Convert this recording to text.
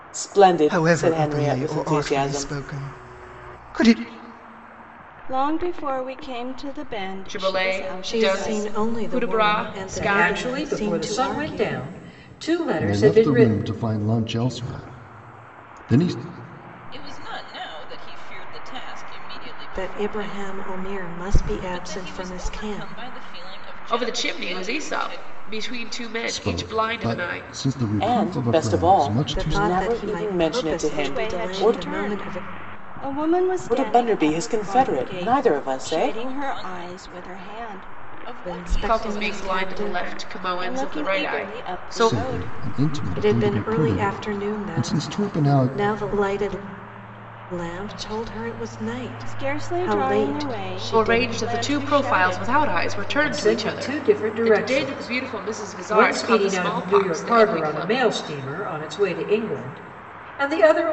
Splendid, said Henriette with enthusiasm. Could it... Long before we came to the bend, she had seen only the Hudibras, Sky. Actually, before the sun went down, 2 letters had been written. To find lunch elsewhere. Then he... It was not now that he feared the task immediately before. That Ibrahim Omer must be absent from his camp. Over the chimney was Aesop, between 2 men, each blind of an eye. And, best of all, to never even mention it to him, or turn. A woman was standing. Would a bender be his confederate? Neither of us, shading her eyes with her hand. Couples being blind to the left, Camoens of the right eye. So it had been early afternoon then. And since Turpin out, now the lighted lamp told her it was night. Scarcely drawing away, she arranged that the 2 profiles without eyes were turned to each other. 2 different directions. The day that the beautiful Mrs. Vizard caught the smallpox, New York Harbor on a mail steamer on its way to England, and the other